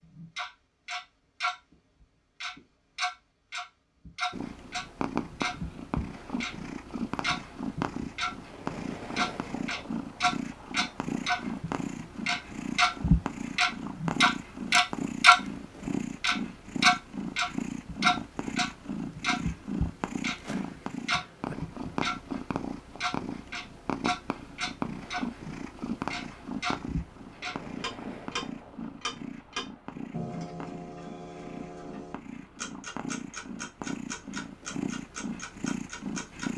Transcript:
(no speech)